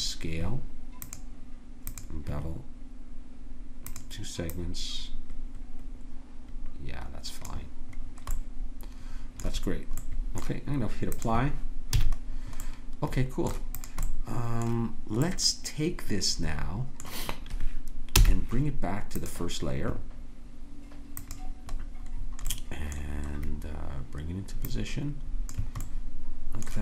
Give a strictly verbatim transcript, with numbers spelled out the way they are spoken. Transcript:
scale and bevel, two segments. Yeah, that's fine. That's great. Okay, I'm gonna hit apply. Okay, cool. Um, let's take this now and bring it back to the first layer and uh, bring it into position like that.